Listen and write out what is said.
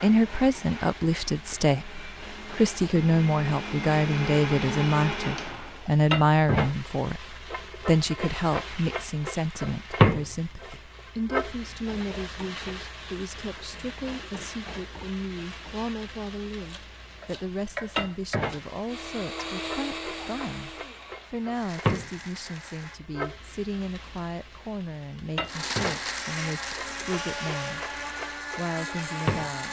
In her present uplifted state, Christie could no more help regarding David as a martyr and admiring him for it than she could help mixing sentiment with her sympathy. In deference to my mother's wishes, it was kept strictly a secret from me while my father lived that the restless ambitions of all sorts were quite gone. For now, Christie's mission seemed to be sitting in a quiet corner and making shirts in the most exquisite manner, while thinking about